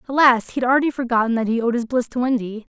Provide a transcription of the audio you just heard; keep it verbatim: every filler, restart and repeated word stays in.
Alas, he'd already forgotten that he owed his bliss to Wendy.